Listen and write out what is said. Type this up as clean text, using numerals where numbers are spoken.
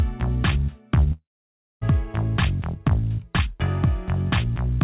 (no speech)